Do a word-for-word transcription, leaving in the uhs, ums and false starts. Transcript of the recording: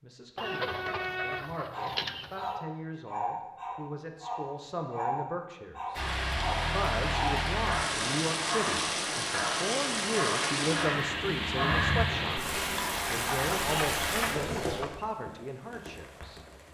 Missus Kendall, Martha, about ten years old, who was at school somewhere in the Berkshires. At five, she was lost in New York City, and for four years she lived on the streets and in the sweatshops, enduring almost endless poverty and hardships.